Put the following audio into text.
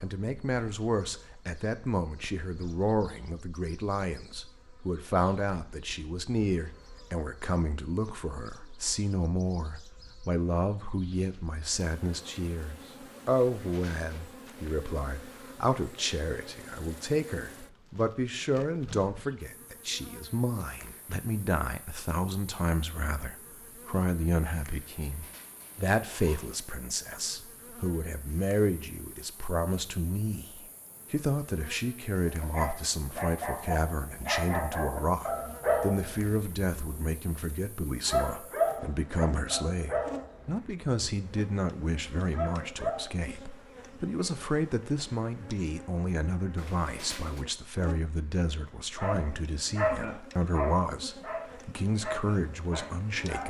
And to make matters worse, at that moment she heard the roaring of the great lions, who had found out that she was near, and were coming to look for her. See no more, my love, who yet my sadness cheers. Oh, well, he replied, out of charity I will take her, but be sure and don't forget that she is mine. Let me die 1,000 times rather, cried the unhappy king. That faithless princess, who would have married you, is promised to me. He thought that if she carried him off to some frightful cavern and chained him to a rock, then the fear of death would make him forget Bellissima and become her slave. Not because he did not wish very much to escape, but he was afraid that this might be only another device by which the fairy of the desert was trying to deceive him. Counter was, the king's courage was unshaken.